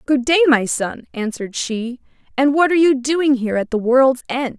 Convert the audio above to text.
"Good day, my son," answered she, "and what are you doing here at the world's end?"